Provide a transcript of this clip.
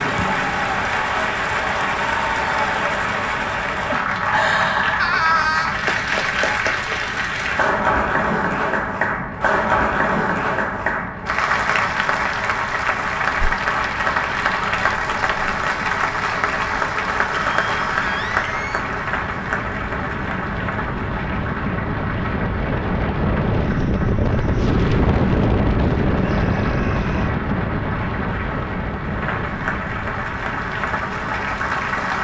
(no speech)